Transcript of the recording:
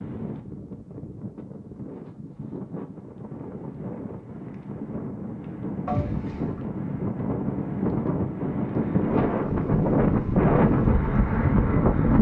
(no speech)